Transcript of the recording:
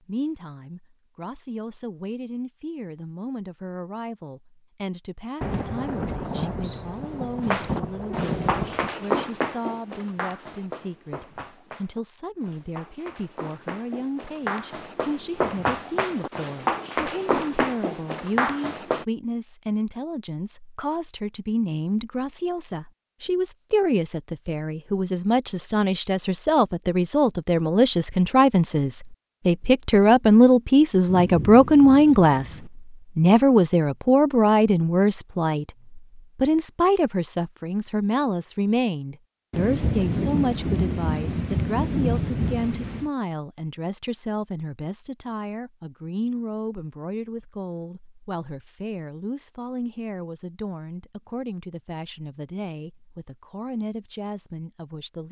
Meantime Graciosa waited in fear the moment of her arrival, and to pass the time away she went all alone into the little village, where she sobbed and wept in secret, until suddenly there appeared before her a young page whom she had never seen before. Her incomparable beauty, sweetness, and intelligence caused her to be named Graciosa. She was furious at the fairy, who was as much astonished as herself at the result of their malicious contrivances. They picked her up in little pieces like a broken wine glass. Never was there a poor bride in worse plight. But in spite of her sufferings, her malice remained. Nurse gave so much good advice that Graciosa began to smile, and dressed herself in her best attire, a green robe embroidered with gold, while her fair, loose-falling hair was adorned, according to the fashion of the day, with a coronet of jasmine, of which the